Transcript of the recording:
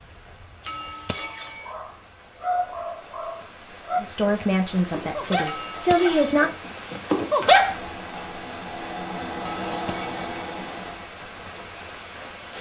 Historic mansions of that city. Sylvie is not...